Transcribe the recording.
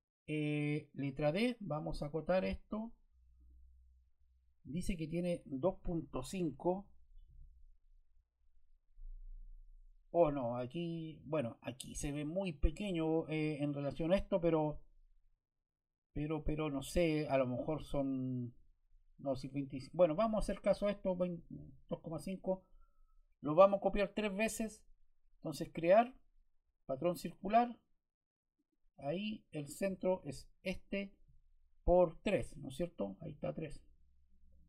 Letra D, vamos a acotar esto. Dice que tiene 2.5. Oh no, aquí, bueno, aquí se ve muy pequeño en relación a esto, pero no sé, a lo mejor son, no, si 25, bueno, vamos a hacer caso a esto, 2,5, lo vamos a copiar 3 veces, entonces crear, patrón circular, ahí el centro es este por 3, ¿no es cierto? Ahí está 3.